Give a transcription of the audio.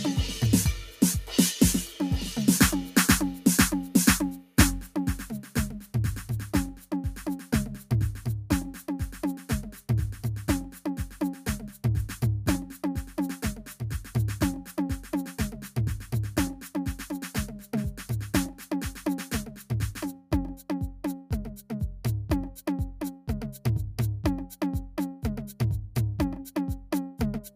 (no speech)